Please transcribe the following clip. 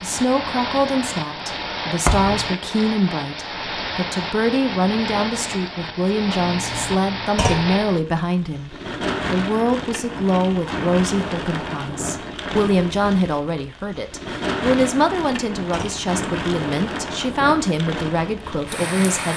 Snow crackled and snapped. The stars were keen and bright. But to Birdie, running down the street with William Jones' sled thumping merrily behind him, the world was aglow with rosy hope. William John had already heard it. When his mother went in to rub his chest with the mint, she found him with the ragged quilt over his head